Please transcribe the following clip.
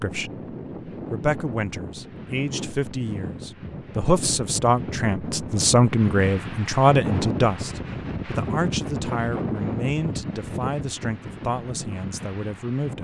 Description: Rebecca Winters, aged 50 years. The hoofs of stock tramped the sunken grave and trod it into dust, but the arch of the tire remained to defy the strength of thoughtless hands that would have removed it.